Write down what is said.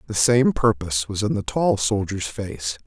The same purpose was in the tall soldier's face.